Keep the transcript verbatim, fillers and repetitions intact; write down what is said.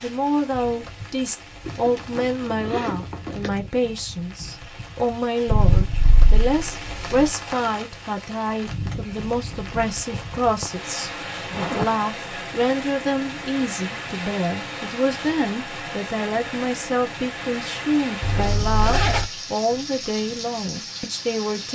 The more Thou didst augment my love and my patience, O my Lord, the less respite had I from the most oppressive crosses. But love rendered them easy to bear. It was then that I let myself be consumed by love all the day long, which they were